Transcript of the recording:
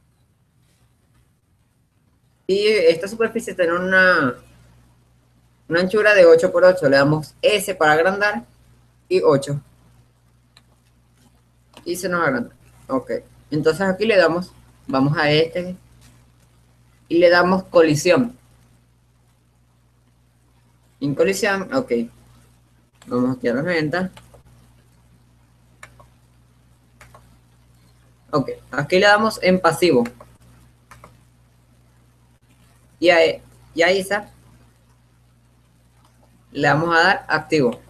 Y esta superficie tiene una anchura de 8 por 8. Le damos S para agrandar y 8. Y se nos agranda. Ok. Entonces aquí le damos, vamos a este y le damos colisión. En colisión, ok. Vamos aquí a la herramienta. Ok, aquí le damos en pasivo. Y a esa le vamos a dar activo.